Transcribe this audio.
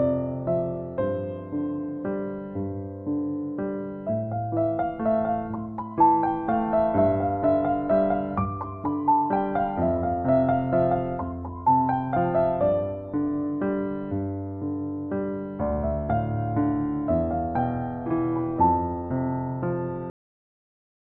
(no speech)